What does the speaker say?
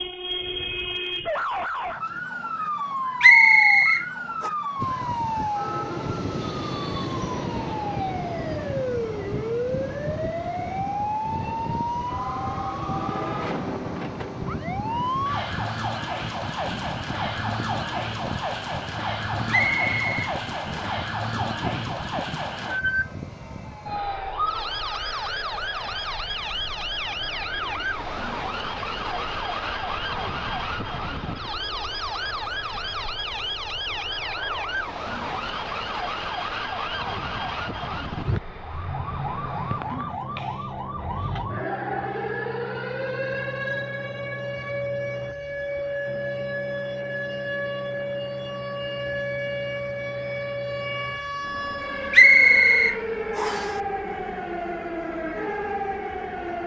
(no speech)